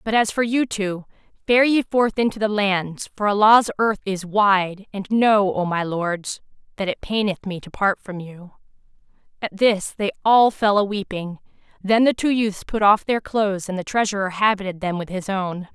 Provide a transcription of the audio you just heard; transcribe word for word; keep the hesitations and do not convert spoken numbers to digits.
But as for you two, fare ye forth into the lands, for Allah's earth is wide, and know, O my lords, that it paineth me to part from you." At this they all fell a-weeping. Then the two youths put off their clothes, and the treasurer habited them with his own.